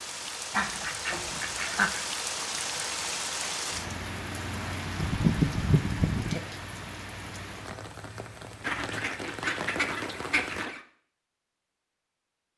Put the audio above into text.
(no speech)